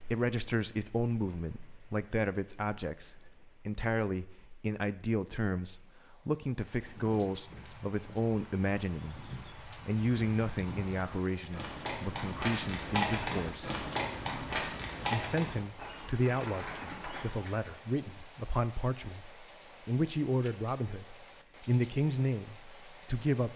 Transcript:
It registers its own movement, like that of its objects, entirely in ideal terms, looking to fix goals of its own imagining, and using nothing in the operation but concretions in discourse. And sent him to the outlaw's camp with a letter written upon parchment, in which he ordered Robin Hood, in the king's name, to give up